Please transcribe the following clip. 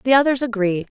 The others agree.